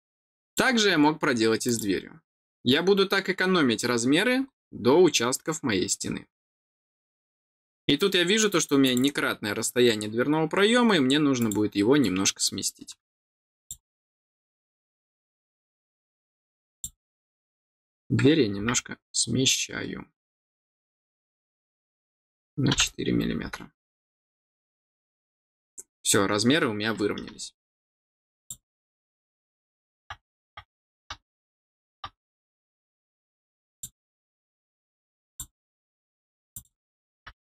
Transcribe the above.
Также я мог проделать и с дверью. Я буду так экономить размеры до участков моей стены. И тут я вижу то, что у меня некратное расстояние дверного проема, и мне нужно будет его немножко сместить. Дверь я немножко смещаю на 4 мм. Все, размеры у меня выровнялись.